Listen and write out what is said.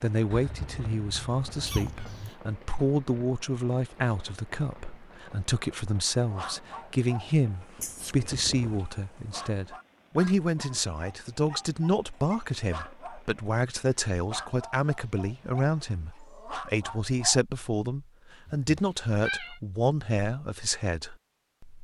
Then they waited till he was fast asleep and poured the water of life out of the cup and took it for themselves, giving him bitter seawater instead. When he went inside, the dogs did not bark at him, but wagged their tails quite amicably around him, ate what he set before them, and did not hurt one hair of his head.